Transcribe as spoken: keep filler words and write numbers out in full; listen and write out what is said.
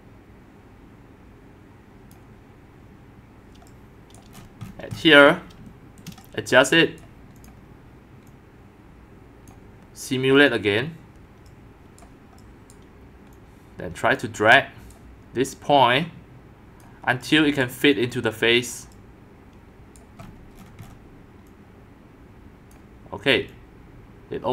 And here, adjust it, simulate again, then try to drag this point until it can fit into the face. Okay,